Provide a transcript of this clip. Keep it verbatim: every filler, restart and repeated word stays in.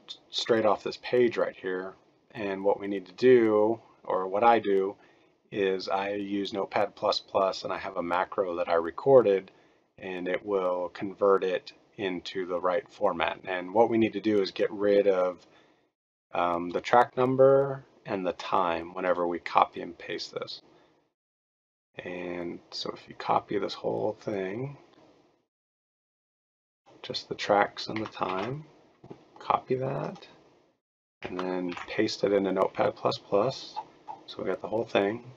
straight off this page right here. And what we need to do, or what I do, is I use Notepad plus plus, and I have a macro that I recorded, and it will convert it into the right format. And what we need to do is get rid of um, the track number and the time whenever we copy and paste this. And so if you copy this whole thing, just the tracks and the time, copy that, and then paste it into Notepad plus plus. So we got the whole thing.